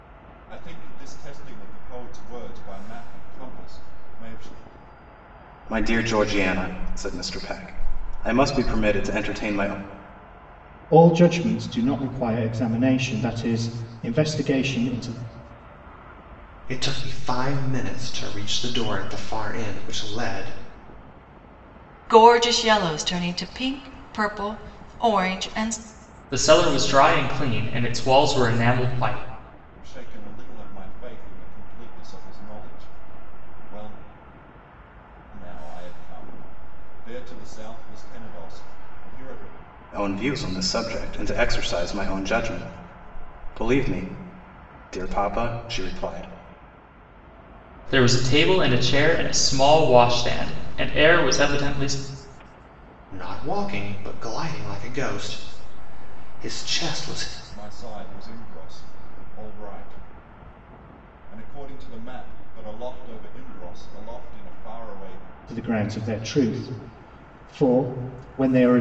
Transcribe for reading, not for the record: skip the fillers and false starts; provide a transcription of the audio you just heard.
I think that this testing of the poet's words by map and compass may have... My dear Georgiana, said Mr. Peck, I must be permitted to entertain my own. All judgments do not require examination, that is, investigation into... It took me 5 minutes to reach the door at the far end, which led... Gorgeous yellows turning to pink, purple, orange, and... The cellar was dry and clean, and its walls were enameled white. Shaken a little of my faith in the completeness of his knowledge. Well, now I had come. There to the south was Tenedos, and here it... own views on this subject, and to exercise my own judgment. Believe me, dear Papa, she replied. There was a table and a chair and a small washstand, and air was evidently... Not walking, but gliding like a ghost. His chest was... My side was Imbros, all right. And according to the map, but aloft over Imbros, aloft in a faraway... to the grounds of their truth. For, when they are